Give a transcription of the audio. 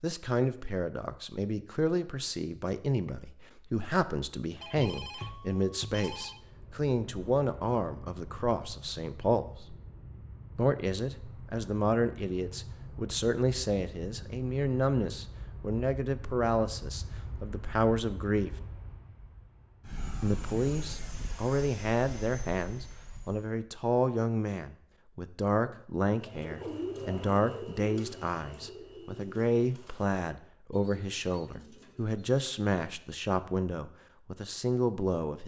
This kind of paradox may be clearly perceived by anybody who happens to be hanging in mid-space, clinging to one arm of the cross of St. Paul's. Nor is it, as the modern idiots would certainly say it is, a mere numbness or negative paralysis of the powers of grief. The police already had their hands on a very tall young man with dark, lank hair and dark, dazed eyes, with a gray plaid over his shoulder, who had just smashed the shop window with a single blow of